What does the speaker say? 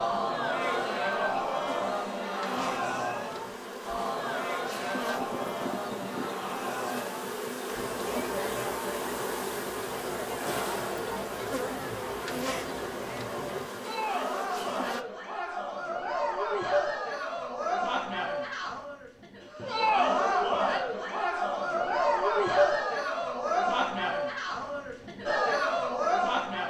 (no speech)